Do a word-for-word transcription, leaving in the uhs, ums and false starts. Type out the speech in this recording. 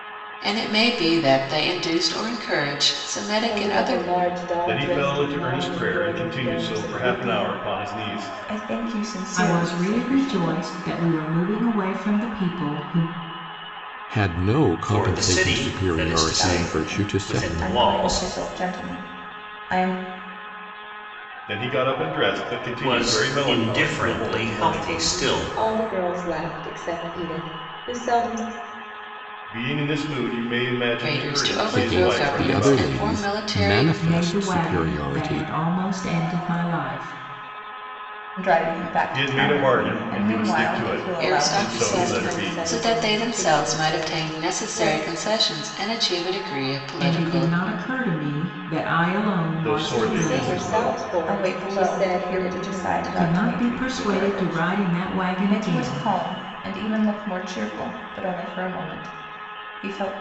And it may be that they induced or encouraged Semitic and have a other. large Then dog he fell into resting earnest right prayer and in the continued so for half an hour upon his knees. I thank you I was sincerely, really said Christian. rejoiced that we were moving away from the people who had no For the compensating city that is superiority tight and virtue to set. within the I'm quite walls official, gentlemen. I am Then he got up and dressed, but continued was very melancholy. indifferently healthy still. All the girls laughed except Edith, who seldom. Being in this mood, you may imagine Raiders to Ernest, his overthrow wife, The governments other and form ladies military. made manifest the wagon that superiority. had almost ended my life. Driving him back He to had made a town, bargain, and and he would stick meanwhile, to it. he allowed Aristocracy So has let it be. so that they themselves might obtain necessary concessions and achieve a degree of And it political. did not occur to me that I alone Those was to sword live. Say yourselves for it, wait she said, here to decide Could about not be persuaded to ride in that wagon Nick was again. calm and even looked more cheerful, but only for a moment. He felt